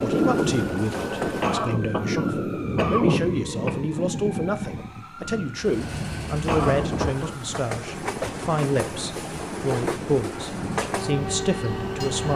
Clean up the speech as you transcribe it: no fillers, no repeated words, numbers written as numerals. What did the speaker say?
What are you up to, you idiot? Exclaimed Ergushov. Only show yourself and you've lost all for nothing. I tell you true, under the red trimmed moustache, fine lips, broad pores, seemed stiffened into a smile.